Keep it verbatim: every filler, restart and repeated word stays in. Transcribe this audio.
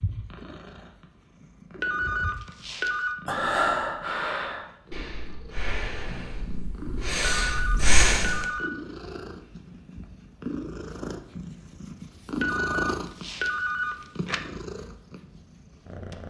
(no speech)